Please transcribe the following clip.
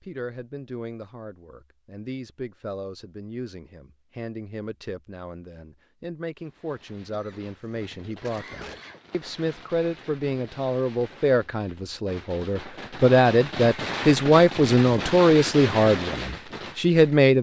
Peter had been doing the hard work, and these big fellows had been using him, handing him a tip now and then, and making fortunes out of the information he brought them. He gave Smith credit for being a tolerable, fair kind of a slaveholder, but added that his wife was a notoriously hard woman. She had made